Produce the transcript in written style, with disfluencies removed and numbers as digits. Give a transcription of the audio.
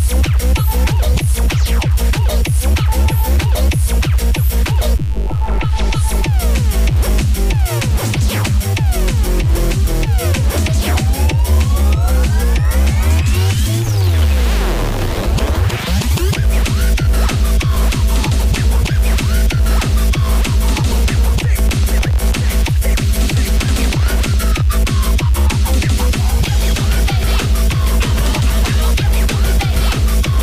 (no speech)